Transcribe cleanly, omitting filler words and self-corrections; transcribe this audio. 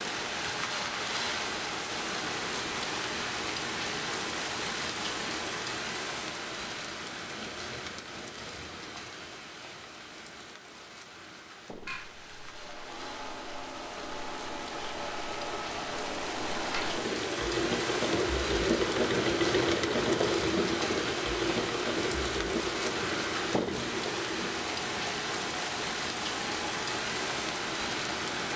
(no speech)